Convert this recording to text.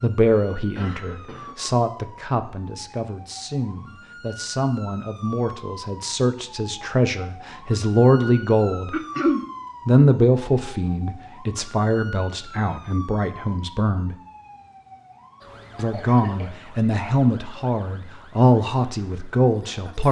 The barrow he entered, sought the cup, and discovered soon that someone of mortals had searched his treasure, his lordly gold. Then the baleful fiend, its fire belched out, and bright homes burned. Are gone, and the helmet hard, all haughty with gold, shall part.